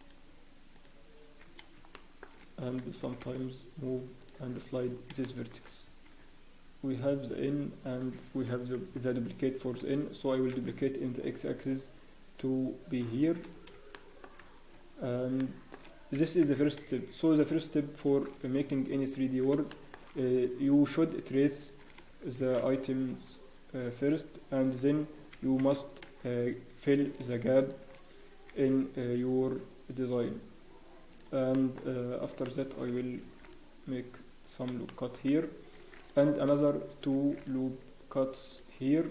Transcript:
and sometimes move and slide this vertex. We have the N and we have the duplicate for the N, so I will duplicate in the x-axis to be here, and this is the first step. So the first step for making any 3D world, you should trace the items first, and then you must fill the gap in your design, and after that I will make some loop cut here and another 2 loop cuts here.